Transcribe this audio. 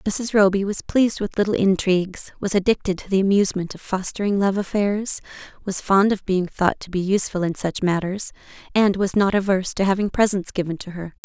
Mrs. Roby was pleased with little intrigues, was addicted to the amusement of fostering love affairs, was fond of being thought to be useful in such matters, and was not averse to having presents given to her.